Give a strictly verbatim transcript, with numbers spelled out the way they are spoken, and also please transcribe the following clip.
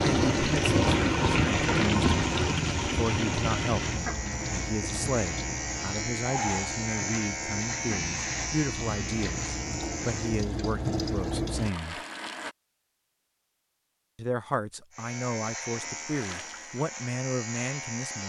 For he cannot help it. He is a slave. Out of his ideas he may weave cunning theories, beautiful ideas, but he is working with ropes of sand. To their hearts I know I force the query, what manner of man can this